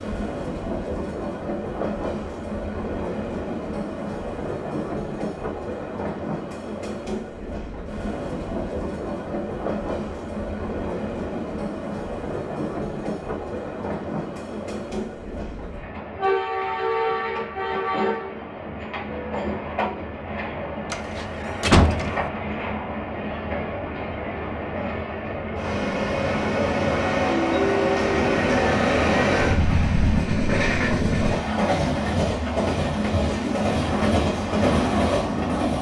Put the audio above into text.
(no speech)